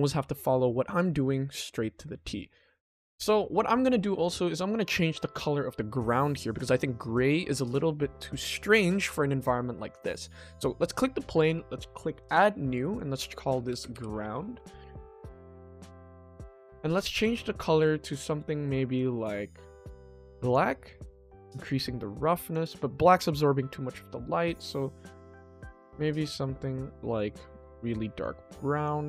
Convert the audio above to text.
always have to follow what I'm doing straight to the T. So what I'm going to do also is I'm going to change the color of the ground here because I think gray is a little bit too strange for an environment like this. So let's click the plane, let's click add new, and let's call this ground. And let's change the color to something maybe like black, increasing the roughness, but black's absorbing too much of the light, so maybe something like really dark brown.